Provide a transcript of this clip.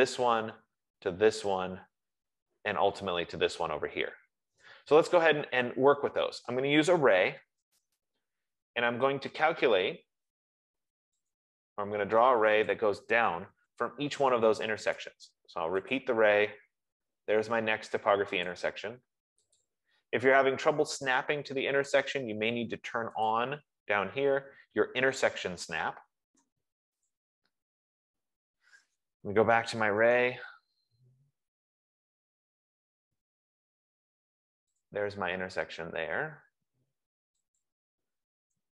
this one, to this one, and ultimately to this one over here. So let's go ahead and work with those. I'm going to use array, and I'm going to calculate, or I'm going to draw an array that goes down from each one of those intersections. So I'll repeat the array. There's my next topography intersection. If you're having trouble snapping to the intersection, you may need to turn on down here your intersection snap. Let me go back to my array. There's my intersection there.